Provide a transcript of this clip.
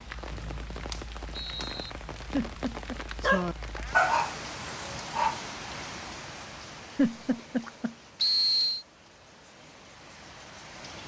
Sorry.